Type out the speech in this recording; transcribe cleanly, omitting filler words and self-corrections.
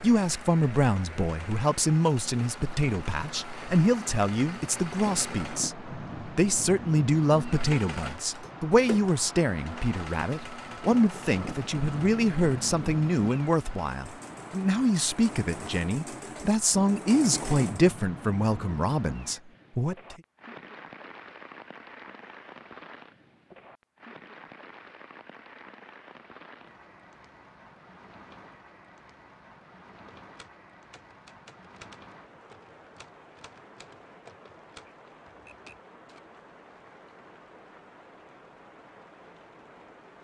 You ask Farmer Brown's boy who helps him most in his potato patch, and he'll tell you it's the grosbeaks. They certainly do love potato buds. The way you were staring, Peter Rabbit, one would think that you had really heard something new and worthwhile. Now you speak of it, Jenny, that song is quite different from Welcome Robin's. What